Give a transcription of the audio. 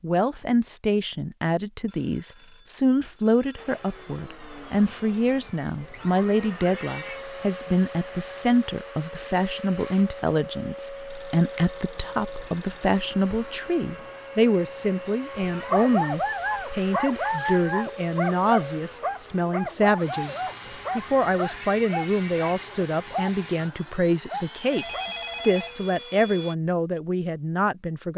Wealth and station, added to these, soon floated her upward, and for years now my Lady Dedlock has been at the centre of the fashionable intelligence and at the top of the fashionable tree. They were simply and only painted, dirty, and nauseous-smelling savages. Before I was quite in the room, they all stood up and began to praise the cake. This to let everyone know that we had not been forgotten.